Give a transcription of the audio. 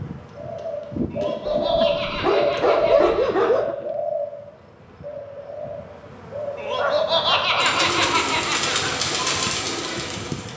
(no speech)